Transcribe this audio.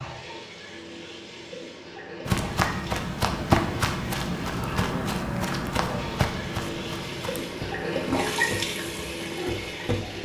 (no speech)